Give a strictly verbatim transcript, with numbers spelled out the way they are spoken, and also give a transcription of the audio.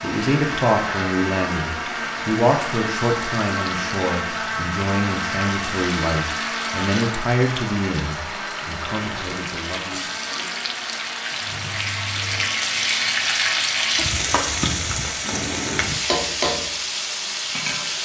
It was eight o'clock when we landed. We walked for a short time on the shore, enjoying the transitory light, and then retired to the inn and contemplated the lovely...